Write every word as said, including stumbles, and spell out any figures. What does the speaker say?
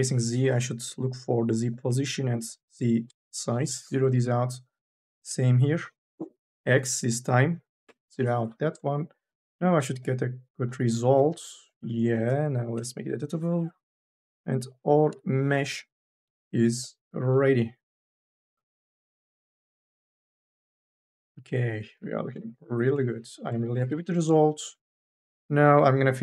facing Z, I should look for the Z position and Z size. Zero this out. Same here. X is time. Zero out that one. Now I should get a good result. Yeah, now let's make it editable. And our mesh is ready. Okay, we are looking really good. I'm really happy with the results. Now I'm gonna